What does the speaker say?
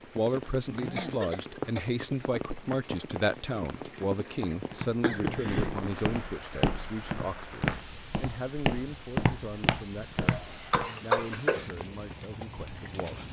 Waller presently dislodged, and hastened by quick marches to that town, while the King, suddenly returning upon his own footsteps, reached Oxford, and having reinforced his army from that town, now in his turn marched out in quest of Waller.